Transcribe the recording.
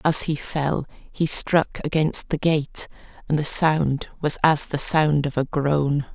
As he fell, he struck against the gate, and the sound was as the sound of a groan.